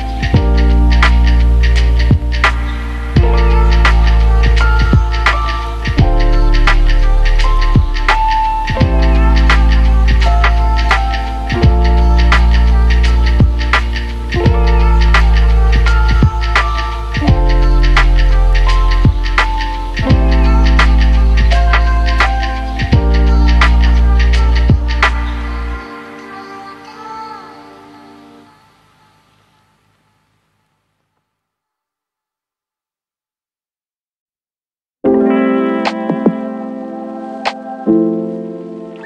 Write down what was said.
(no speech)